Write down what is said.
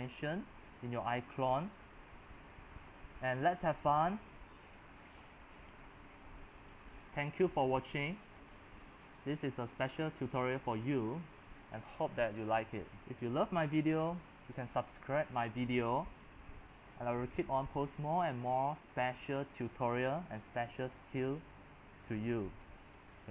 in your iClone, and let's have fun. Thank you for watching. This is a special tutorial for you and hope that you like it. If you love my video, you can subscribe my video, and I will keep on post more and more special tutorial and special skill to you.